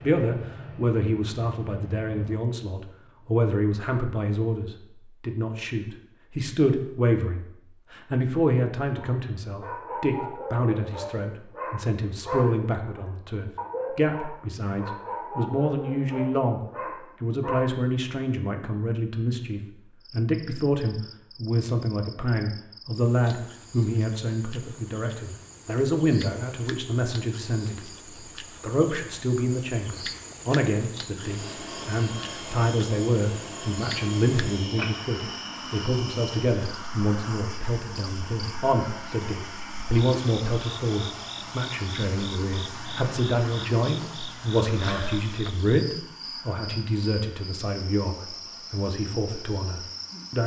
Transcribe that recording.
The other, whether he was startled by the daring of the onslaught, or whether he was hampered by his orders, did not shoot. He stood wavering, and before he had time to come to himself, Dick bounded at his throat and sent him sprawling backward on the turf. The gap, besides, was more than usually long. It was a place where any stranger might come readily to mischief, and Dick bethought him, with something like a pang, of the lad whom he had so imperfectly directed. "There is a window out of which the messenger descended. The rope should still be in the chamber." "On again," said Dick, and, tied as they were, with Matcham limping with his injured foot, they pulled themselves together and once more pelted down the hill. "On," said Dick, and he once more pelted forward, Matcham trailing in the rear. Had Sir Daniel joined, and was he now a fugitive and ruined, or had he deserted to the side of York, and was he forfeit to honour?